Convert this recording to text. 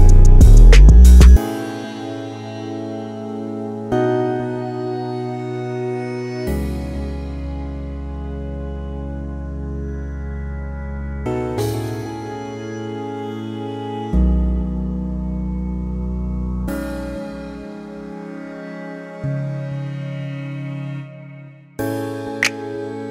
(no speech)